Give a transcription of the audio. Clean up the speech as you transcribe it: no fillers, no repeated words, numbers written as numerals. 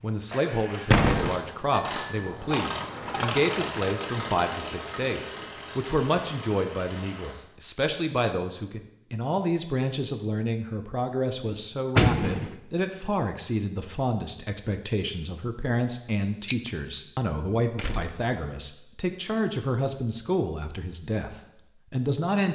When the slaveholders had made a large crop, they were pleased, and gave the slaves from 5 to 6 days, which were much enjoyed by the negroes, especially by those who could. In all these branches of learning her progress was so rapid that it far exceeded the fondest expectations of her parents and teachers. Ano, the wife of Pythagoras, take charge of her husband's school after his death, and does not